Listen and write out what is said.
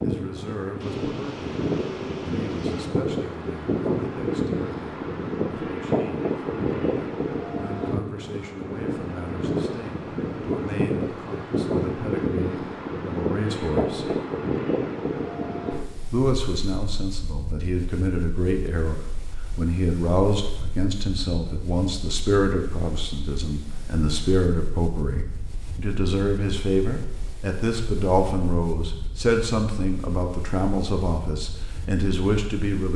His reserve was Berkeley, and he was especially renowned for the dexterity with which he, turned conversation away from matters of state to a main of carts with a pedigree of a racehorse. Lewis was now sensible that he had committed a great error when he had roused against himself at once the spirit of Protestantism and the spirit of popery. To deserve his favor, at this Godolphin rose, said something about the trammels of office and his wish to be religious.